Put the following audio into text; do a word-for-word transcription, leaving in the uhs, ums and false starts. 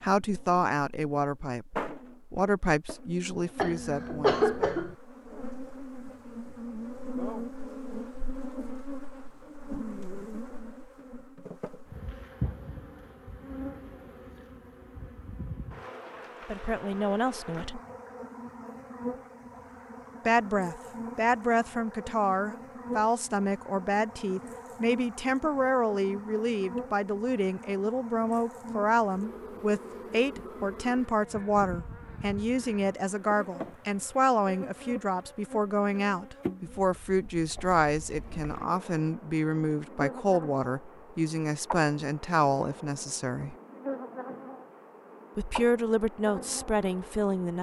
How to thaw out a water pipe. Water pipes usually freeze up once. But apparently no one else knew it. Bad breath. Bad breath from catarrh, foul stomach, or bad teeth may be temporarily relieved by diluting a little bromochloralum with eight or ten parts of water and using it as a gargle and swallowing a few drops before going out. Before fruit juice dries, it can often be removed by cold water, using a sponge and towel if necessary. With pure, deliberate notes spreading, filling the night.